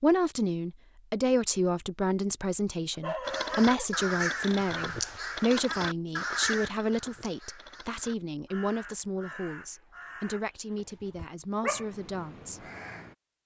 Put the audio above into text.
One afternoon, a day or two after Brandon's presentation, a message arrived from Mary, notifying me that she would have a little fete that evening in one of the smaller halls, and directing me to be there as master of the dance.